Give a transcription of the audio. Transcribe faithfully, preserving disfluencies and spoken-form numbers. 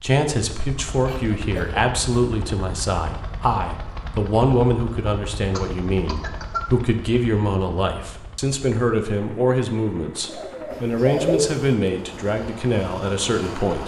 Chance has pitchforked you here absolutely to my side. I, the one woman who could understand what you mean, who could give your Mona life. Since been heard of him or his movements, and arrangements have been made to drag the canal at a certain point.